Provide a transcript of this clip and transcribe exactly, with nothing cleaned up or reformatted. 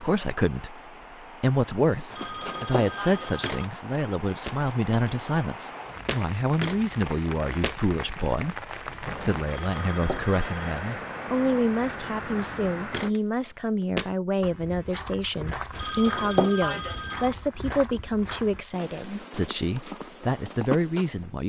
Of course I couldn't. And what's worse, if I had said such things, Layla would have smiled me down into silence. "Why, how unreasonable you are, you foolish boy," said Layla in her most caressing manner. "Only we must have him soon, and he must come here by way of another station, incognito, lest the people become too excited," said she. "That is the very reason why you